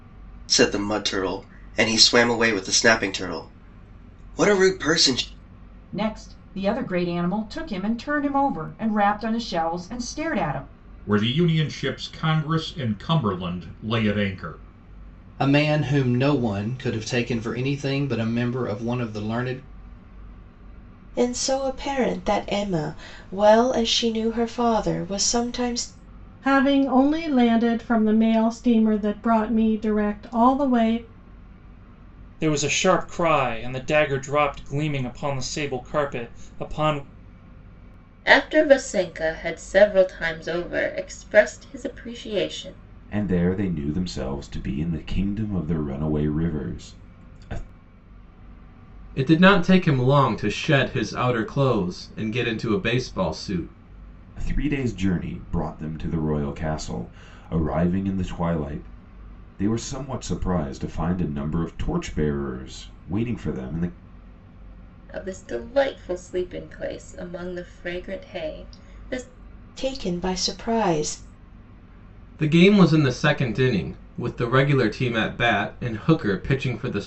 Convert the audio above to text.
said the Mud Turtle, and he swam away with the Snapping Turtle. "What a rude person!" Next, the other great animal took him and turned him over and rapped on his shelves and stared at him. Where the Union ships Congress and Cumberland lay at anchor. A man whom no one could have taken for anything but a member of one of the learned. And so apparent that Emma, well as she knew her father, was sometimes, having only landed from the mail steamer that brought me direct all the way. There was a sharp cry, and the dagger dropped gleaming upon the sable carpet, After Vasenka had several times over expressed his appreciation. And there they knew themselves to be in the kingdom of the runaway rivers. It did not take him long to shed his outer clothes and get into a baseball suit. A 3 days' journey brought them to the royal castle. Arriving in the twilight, they were somewhat surprised to find a number of torchbearers waiting for them in this delightful sleeping place among the fragrant hay. Taken by surprise. The game was in the second inning, with the regular team at bat and Hooker pitching for the